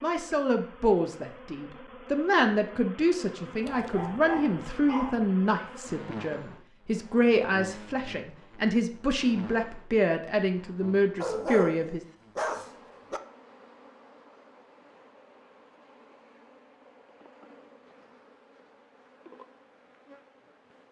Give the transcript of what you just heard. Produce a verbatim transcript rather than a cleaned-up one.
My soul abhors that deed. The man that could do such a thing, I could run him through with a knife, said the German, his grey eyes flashing, and his bushy black beard adding to the murderous fury of his...